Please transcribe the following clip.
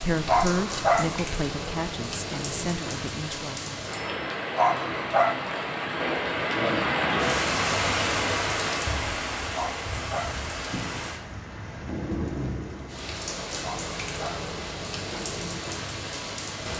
A pair of curved, nickel-plated catches span the center of the inch weapon.